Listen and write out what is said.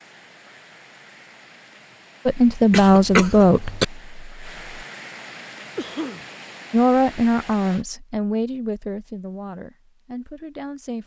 Put into the bows of the boat. Nora in our arms, and waded with her through the water, and put her down safely.